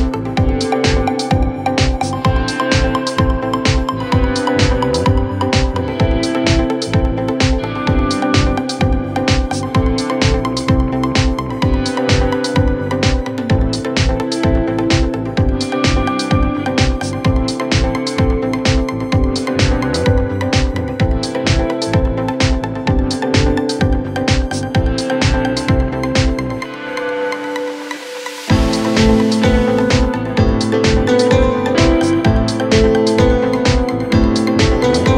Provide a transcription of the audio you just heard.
(no speech)